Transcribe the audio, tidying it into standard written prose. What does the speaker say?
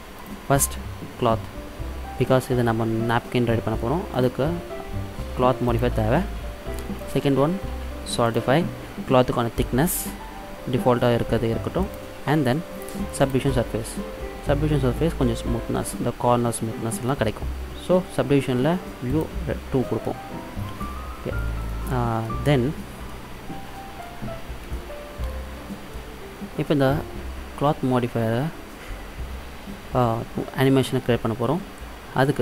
First cloth, because இது நம்ம napkin ready பண்ண போகிறோம், அதுக்கு கிளாத் மாடிஃபை தேவை. செகண்ட் ஒன் சாலிடிஃபை, கிளாத்துக்கான திக்னஸ் டிஃபால்ட்டாக இருக்கட்டும். அண்ட் தென் சப்டிவிஷன் சர்ஃபேஸ் கொஞ்சம் ஸ்மூத்னஸ், இந்த கார்னர் ஸ்மூத்னஸ் எல்லாம் கிடைக்கும். ஸோ சப்டிவிஷனில் வியூ 2 கொடுப்போம். ஓகே, தென் இப்போ இந்த கிளாத் மாடிஃபையரை அனிமேஷனை க்ரியேட் பண்ண போகிறோம். அதுக்கு